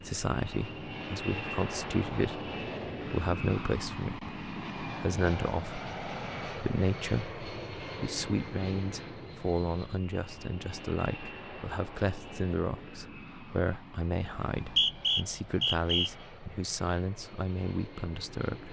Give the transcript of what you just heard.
Society, as we have constituted it, will have no place for me, has none to offer, but nature, whose sweet rains fall on unjust and just alike, will have clefts in the rocks, where I may hide, and secret valleys, in whose silence I may weep undisturbed.